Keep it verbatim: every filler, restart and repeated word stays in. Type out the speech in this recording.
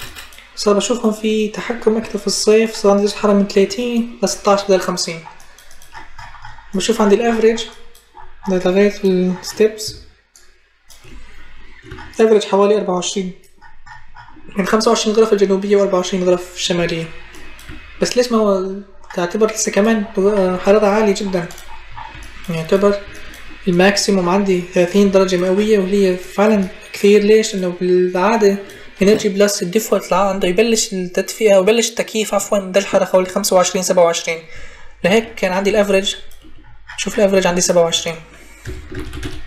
صار بشوفهم في تحكم اكتر في الصيف، صار عندي حرة من ثلاثين ل ستطعش بدل خمسين. بشوف عندي الافريج اذا لغيت في الستيبس افريج حوالي اربعة وعشرين، من خمسة وعشرين غرفة الجنوبية واربعة وعشرين غرفة الشمالية. بس ليش ما هو تعتبر لسه كمان حرارة عالية جدا، يعتبر الماكسيموم عندي ثلاثين درجة مئوية وهي فعلا كثير. ليش؟ انه بالعادة انرجي بلس الديفولت عنده يبلش التدفئة ويبلش التكييف عفوا درجة حرارة حوالي خمسة وعشرين سبعة وعشرين، لهيك كان عندي الافريج. شوف الافريج عندي سبعة وعشرين.